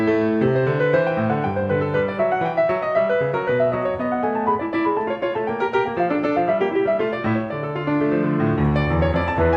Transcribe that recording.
(no speech)